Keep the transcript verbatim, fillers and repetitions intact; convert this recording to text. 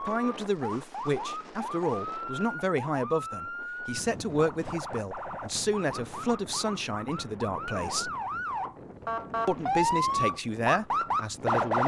Climbing up to the roof, which, after all, was not very high above them, he set to work with his bill and soon let a flood of sunshine into the dark place. "What important business takes you there?" asked the little woman.